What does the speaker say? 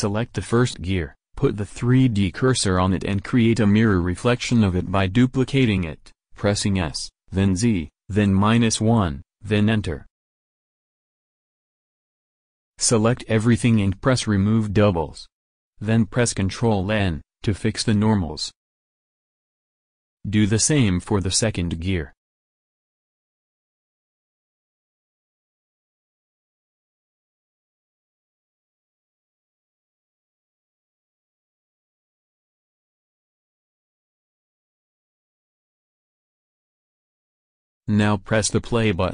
Select the first gear, put the 3D cursor on it and create a mirror reflection of it by duplicating it, pressing S, then Z, then -1, then enter. Select everything and press remove doubles. Then press Ctrl N, to fix the normals. Do the same for the second gear. Now press the play button.